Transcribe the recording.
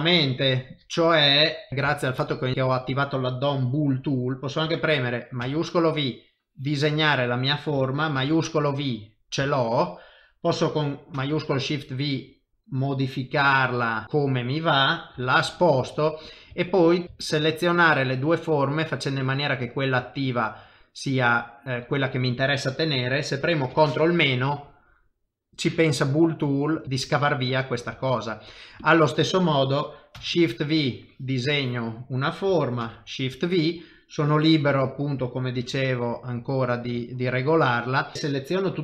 cioè grazie al fatto che ho attivato l'add-on Bull Tool posso anche premere maiuscolo V, disegnare la mia forma, maiuscolo V ce l'ho, posso con maiuscolo Shift V modificarla come mi va, la sposto e poi selezionare le due forme facendo in maniera che quella attiva sia quella che mi interessa tenere. Se premo CTRL meno ci pensa Bull Tool di scavar via questa cosa. Allo stesso modo Shift V disegno una forma, Shift V, sono libero appunto come dicevo ancora di regolarla, seleziono